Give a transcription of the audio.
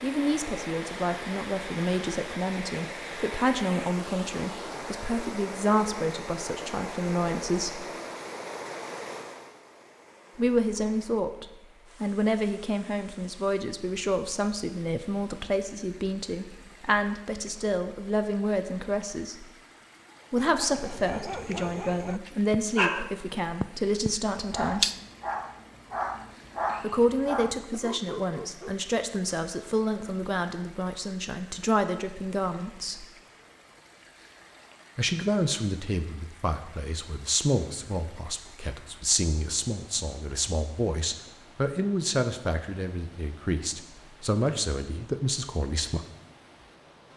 Even these petty ills of life could not ruffle the Major's equanimity, but Paganel, on the contrary, was perfectly exasperated by such trifling annoyances. We were his only thought, and whenever he came home from his voyages we were sure of some souvenir from all the places he had been to, and, better still, of loving words and caresses. "We'll have supper first," rejoined Vernon, "and then sleep, if we can, till it is starting time." Accordingly they took possession at once, and stretched themselves at full length on the ground in the bright sunshine, to dry their dripping garments. As she glanced from the table with the fireplace, where the smallest of all possible kettles was singing a small song in a small voice, her inward satisfaction evidently increased, so much so indeed that Mrs. Corney smiled.